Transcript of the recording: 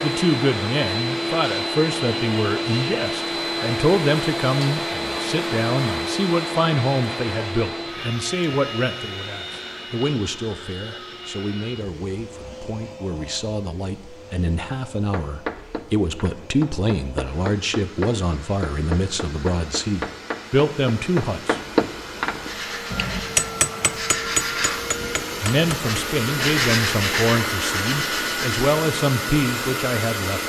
The two good men thought at first that they were in jest, and told them to come and sit down and see what fine homes they had built, and say what rent they would ask. The wind was still fair, so we made our way for the point where we saw the light, and in half an hour it was but too plain that a large ship was on fire in the midst of the broad sea. Built them 2 huts. Men from Spain gave them some corn for seed, as well as some peas which I had left